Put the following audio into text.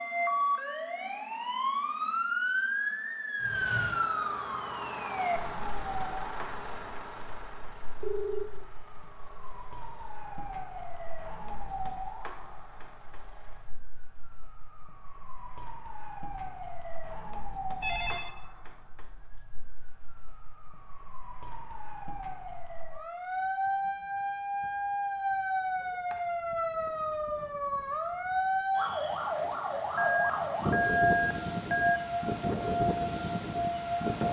(no speech)